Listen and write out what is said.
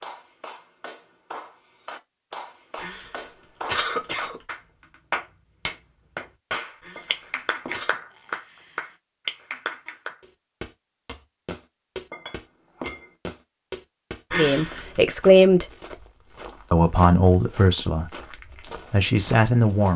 exclaimed upon old Ursula, as she sat in the warmth